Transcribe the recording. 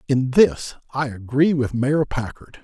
In this, I agree with Mayor Packard.